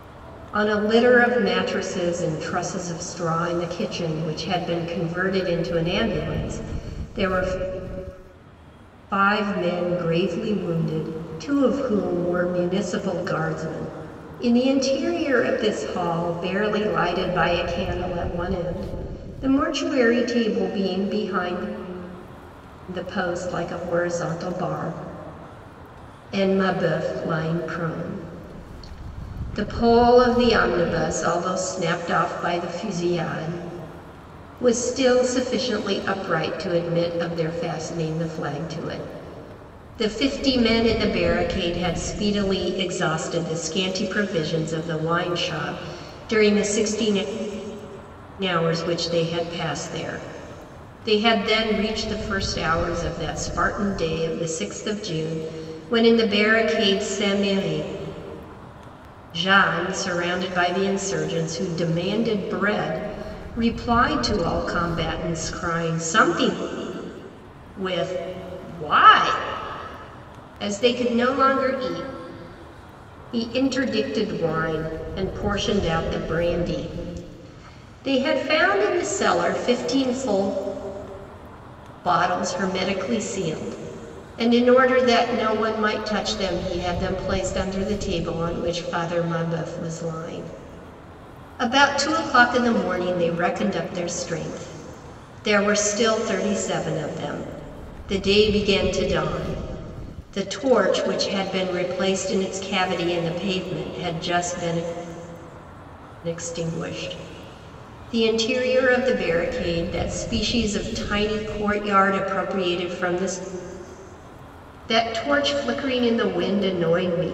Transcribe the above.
On a litter of mattresses and trusses of straw in the kitchen, which had been converted into an ambulance, there were 5 men gravely wounded, 2 of whom were municipal guardsmen. In the interior of this hall, barely lighted by a candle at one end, the mortuary table being behind the post like a horizontal bar, and Mabeuf lying prone. The pole of the omnibus, although snapped off by the fusillade, was still sufficiently upright to admit of their fastening the flag to it. The 50 men at the barricade had speedily exhausted the scanty provisions of the wine shop during the 16 hours which they had passed there. They had then reached the first hours of that Spartan day of the 6th of June, when in the barricade Saint-Merry, Jeanne, surrounded by the insurgents who demanded bread, replied to all combatants, crying something with, "Why?" As they could no longer eat, he interdicted wine and portioned out the brandy. They had found in the cellar 15 full bottles hermetically sealed, and in order that no one might touch them, he had them placed under the table on which Father Mabeuf was lying. About 2 o'clock in the morning, they reckoned up their strength. There were still 37 of them. The day began to dawn. The torch, which had been replaced in its cavity in the pavement, had just been extinguished. The interior of the barricade, that species of tiny courtyard appropriated from this, that torch flickering in the wind annoyed me.